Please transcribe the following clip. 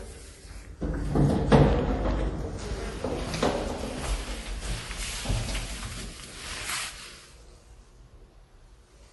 (no speech)